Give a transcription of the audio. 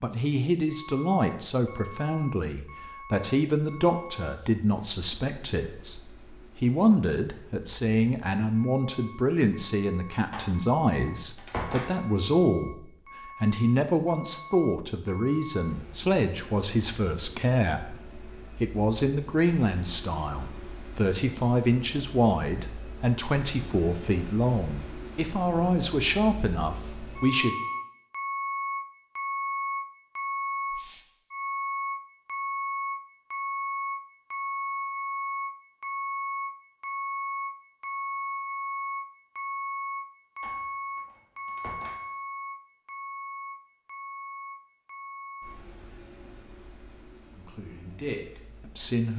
but he hid his delight so profoundly that even the doctor did not suspect it. He wondered at seeing an unwonted brilliancy in the captain's eyes, but that was all, and he never once thought of the reason. Sledge was his first care. It was in the Greenland style, 35 inches wide and 24 feet long. If our eyes were sharp enough, we should including Dick, Sinhu